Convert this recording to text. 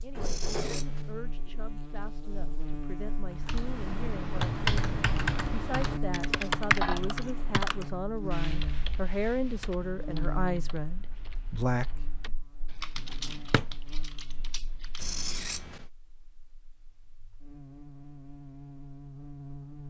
Anyway, I couldn't urge Chubb fast enough to prevent my seeing and hearing what I told him. Besides that, I saw that Elizabeth's hat was on awry, her hair in disorder, and her eyes red. Black.